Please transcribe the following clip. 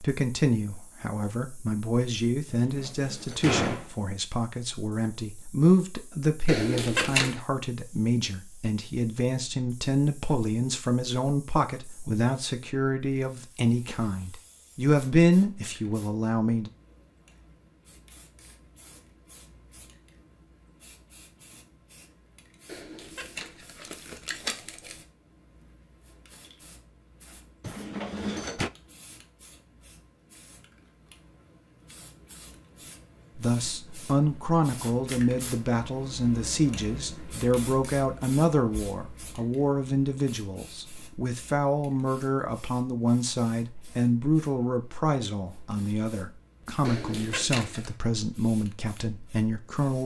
To continue, however, my boy's youth and his destitution, for his pockets were empty, moved the pity of a kind-hearted major, and he advanced him 10 Napoleons from his own pocket without security of any kind. You have been, if you will allow me, thus unchronicled amid the battles and the sieges, there broke out another war, a war of individuals, with foul murder upon the one side and brutal reprisal on the other. Comical yourself at the present moment, Captain, and your colonel